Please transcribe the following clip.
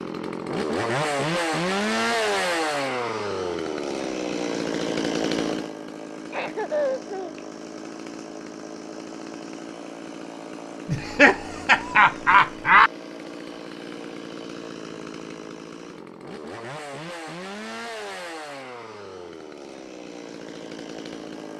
(no speech)